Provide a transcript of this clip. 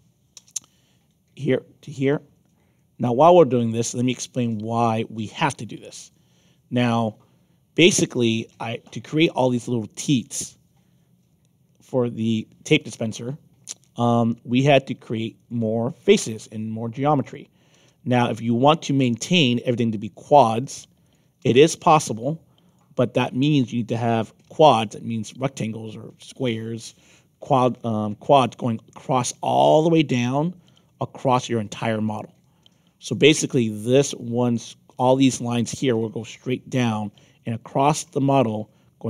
here to here. Now, while we're doing this, let me explain why we have to do this. Now, basically, to create all these little teats for the tape dispenser, we had to create more faces and more geometry. Now, if you want to maintain everything to be quads, it is possible, but that means you need to have quads. It means rectangles or squares, quads going across all the way down across your entire model. So basically, all these lines here will go straight down and across the model,